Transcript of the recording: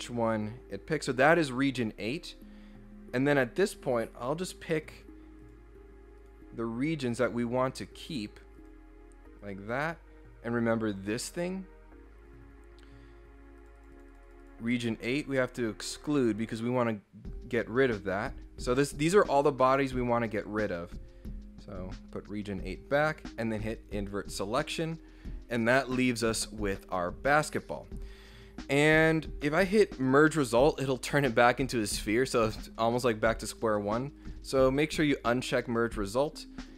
which one it picks. So that is region 8. And then at this point, I'll just pick the regions that we want to keep like that. And remember this thing. Region 8 we have to exclude because we want to get rid of that. So these are all the bodies we want to get rid of. So put region 8 back and then hit invert selection, and that leaves us with our basketball. And if I hit merge result, it'll turn it back into a sphere, so it's almost like back to square one. So make sure you uncheck merge result